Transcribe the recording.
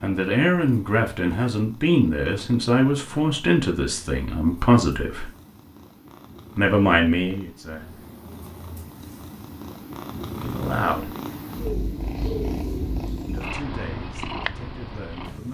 And that Aaron Grafton hasn't been there since I was forced into this thing, I'm positive. Never mind me, it's loud.